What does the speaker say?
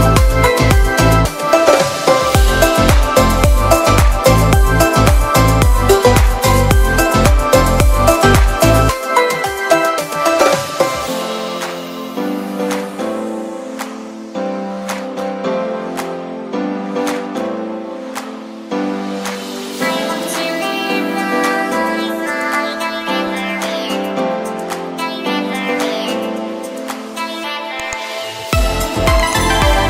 (no speech)